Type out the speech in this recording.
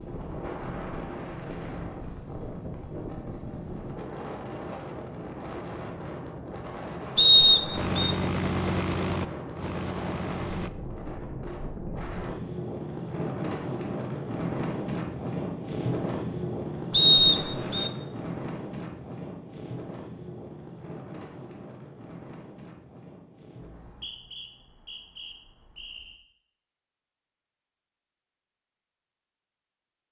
(no speech)